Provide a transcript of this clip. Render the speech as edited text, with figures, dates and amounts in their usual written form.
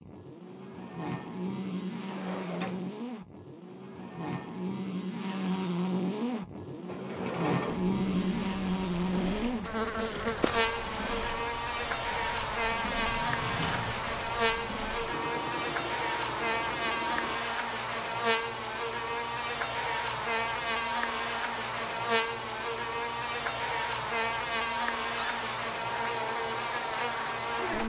(no speech)